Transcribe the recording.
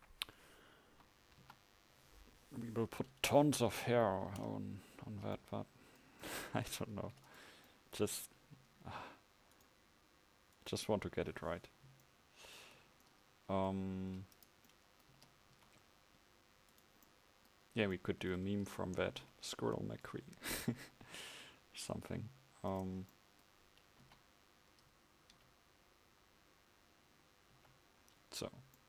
We will put tons of hair on that, but I don't know. Just want to get it right. Yeah, we could do a meme from that. Squirrel McCree. Something. So,